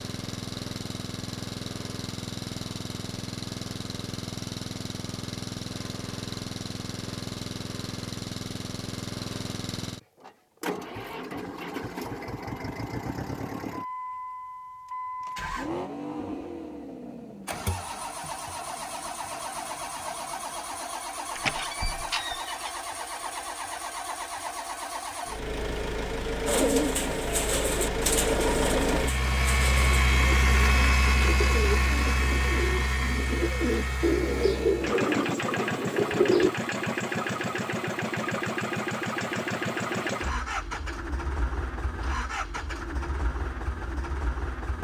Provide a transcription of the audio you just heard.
(no speech)